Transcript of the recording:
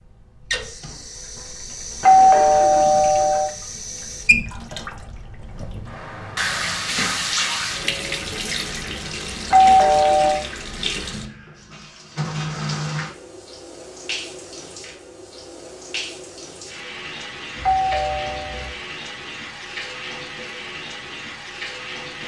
(no speech)